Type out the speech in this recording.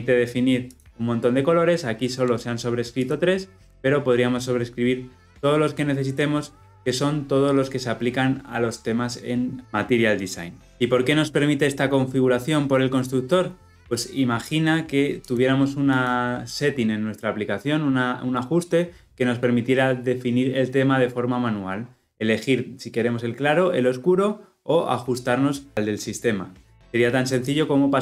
definir un montón de colores. Aquí solo se han sobrescrito 3, pero podríamos sobrescribir todos los que necesitemos, que son todos los que se aplican a los temas en Material Design. ¿Y por qué nos permite esta configuración por el constructor? Pues imagina que tuviéramos una setting en nuestra aplicación, un ajuste que nos permitiera definir el tema de forma manual. Elegir si queremos el claro, el oscuro o ajustarnos al del sistema. Sería tan sencillo como pasar